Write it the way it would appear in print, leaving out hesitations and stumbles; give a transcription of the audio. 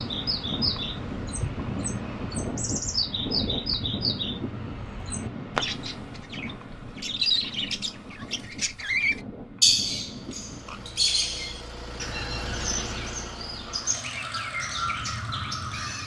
(no speech)